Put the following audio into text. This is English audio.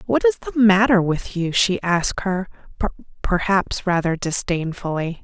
"What is the matter with you?" she asked her, perhaps rather disdainfully.